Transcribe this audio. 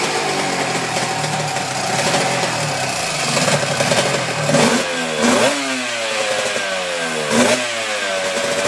(no speech)